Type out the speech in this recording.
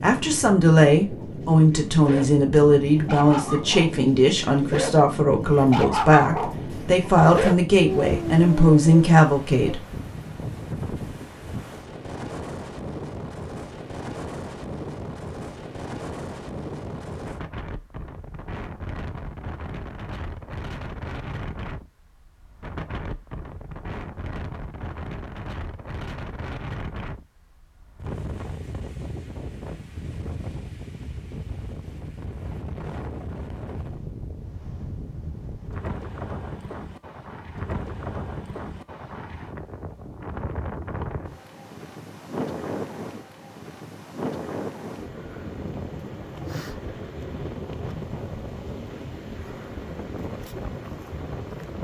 After some delay, owing to Tony's inability to balance the chafing dish on Cristoforo Colombo's back, they filed from the gateway, an imposing cavalcade.